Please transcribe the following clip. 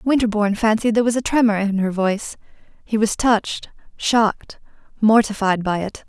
Winterbourne fancied there was a tremor in her voice. He was touched, shocked, mortified by it.